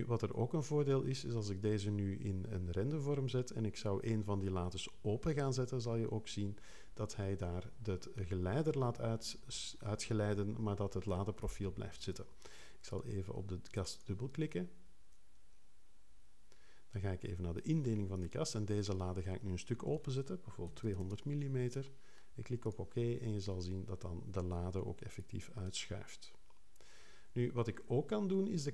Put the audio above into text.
Wat er ook een voordeel is als ik deze nu in een rendervorm zet en ik zou een van die laters open gaan zetten, zal je ook zien dat hij daar het geleider laat uitgeleiden, maar dat het laderprofiel blijft zitten. Ik zal even op de kast dubbelklikken. Dan ga ik even naar de indeling van die kast en deze lade ga ik nu een stuk openzetten, bijvoorbeeld 200 mm. Ik klik op OK en je zal zien dat dan de lade ook effectief uitschuift. Nu, wat ik ook kan doen is de